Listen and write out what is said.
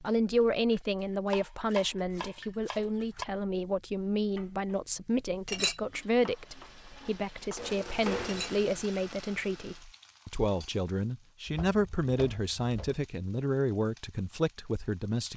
I'll endure anything in the way of punishment if you will only tell me what you mean by not submitting to the Scotch verdict." He backed his chair penitently as he made that entreaty. 12 children, she never permitted her scientific and literary work to conflict with her domestic